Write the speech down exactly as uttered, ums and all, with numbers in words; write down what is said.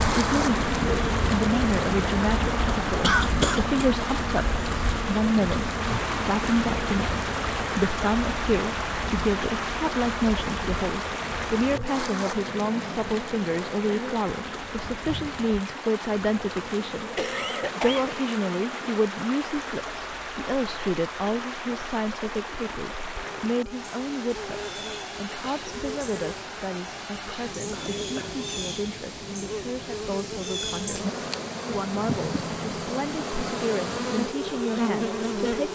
is moving in the manner of a geometric caterpillar. The fingers humped up one minute, flattened back the next. The thumb appeared to give a cat-like motion to the whole. The mere passing of his long supple fingers over a flower was sufficient means for its identification, though occasionally he would use his lips. He illustrated all his scientific papers, made his own woodcuts, and Hobbes persuaded us that is at present the chief feature of interest in the church at Bolsover convent. One marvels at your splendid perseverance in teaching your hand to pick